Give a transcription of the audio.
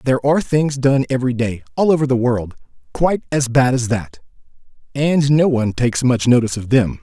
There are things done every day, all over the world, quite as bad as that. And no one takes much notice of them.